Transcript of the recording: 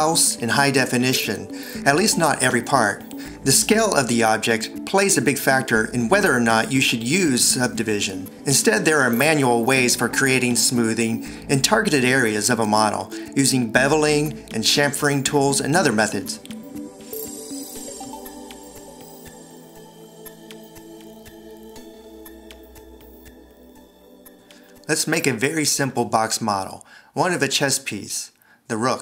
house in high definition, at least not every part. The scale of the object plays a big factor in whether or not you should use subdivision. Instead, there are manual ways for creating smoothing in targeted areas of a model, using beveling and chamfering tools and other methods. Let's make a very simple box model, one of a chess piece, the rook.